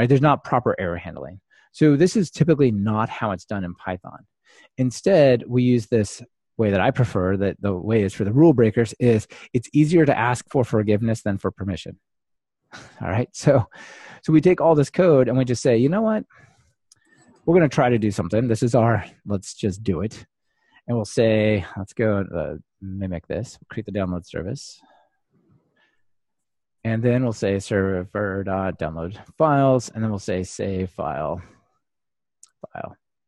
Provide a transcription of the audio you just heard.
right? There's not proper error handling. So this is typically not how it's done in Python. Instead, we use this way that I prefer, that the way is for the rule breakers, is it's easier to ask for forgiveness than for permission. All right, so we take all this code and we just say, you know what? We're going to try to do something. This is our, let's just do it. And we'll say, let's go mimic this. We'll create the download service. And then we'll say server.download files. And then we'll say save file.